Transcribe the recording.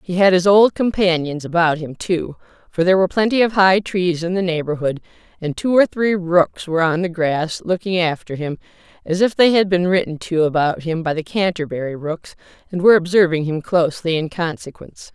He had his old companions about him, too, for there were plenty of high trees in the neighborhood, and 2 or 3 rooks were on the grass looking after him, as if they had been written to about him by the Canterbury rooks, and were observing him closely in consequence.